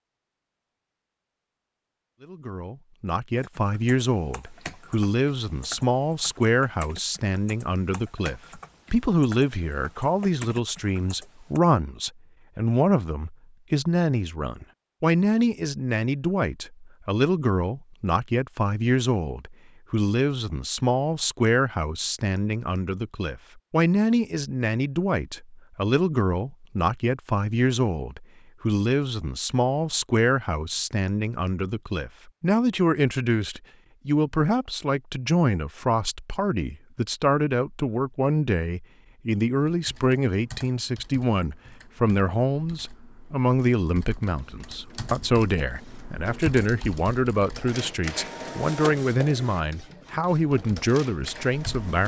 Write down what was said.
Little girl, not yet 5 years old, who lives in the small square house standing under the cliff. People who live here call these little streams runs, and one of them is Nanny's Run. Why, Nanny is Nanny Dwight, a little girl, not yet 5 years old, who lives in the small square house standing under the cliff. Why, Nanny is Nanny Dwight, a little girl, not yet 5 years old, who lives in the small square house standing under the cliff. Now that you are introduced, you will perhaps like to join a frost party that started out to work one day in the early spring of 1861 from their homes among the Olympic Mountains. Not so dare, and after dinner he wandered about through the streets, wondering within his mind how he would endure the restraints of